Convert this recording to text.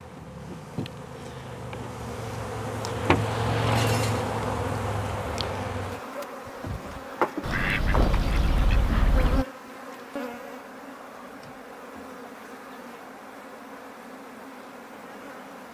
(no speech)